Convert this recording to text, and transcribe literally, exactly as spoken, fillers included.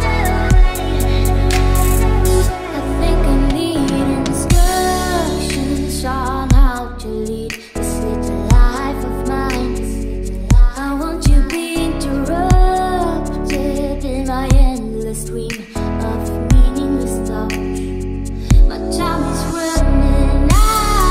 (no speech)